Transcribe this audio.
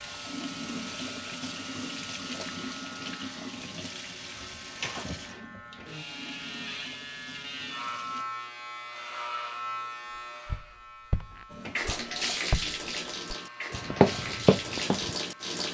(no speech)